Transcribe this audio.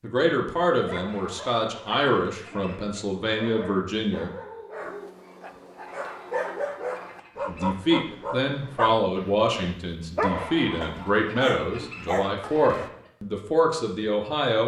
The greater part of them were Scotch-Irish from Pennsylvania, Virginia. Defeat then followed Washington's defeat at Great Meadows, July 4th. The forks of the Ohio